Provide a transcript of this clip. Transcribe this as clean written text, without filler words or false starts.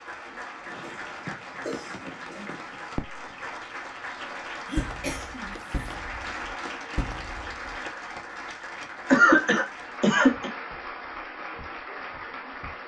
(no speech)